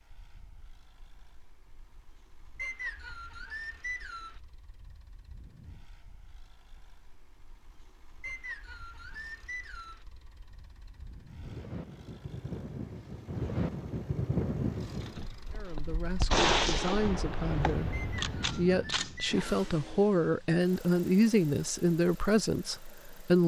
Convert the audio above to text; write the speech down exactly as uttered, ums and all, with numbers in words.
The rascal's designs upon her, yet she felt a horror and uneasiness in their presence, and